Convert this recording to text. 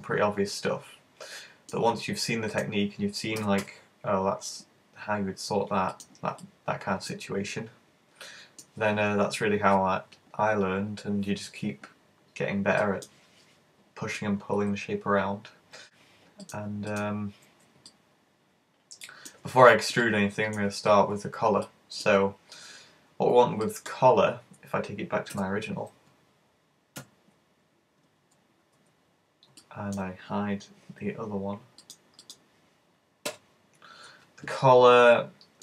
pretty obvious stuff. But once you've seen the technique and you've seen like, oh, that's how you would sort that kind of situation, then that's really how I learned, and you just keep getting better at pushing and pulling the shape around. And before I extrude anything, I'm going to start with the collar. So what we want with collar, if I take it back to my original, and I hide the other one, the collar